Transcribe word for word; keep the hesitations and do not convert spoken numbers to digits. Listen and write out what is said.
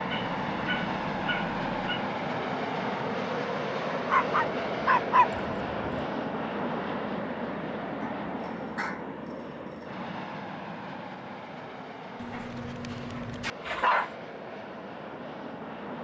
(no speech)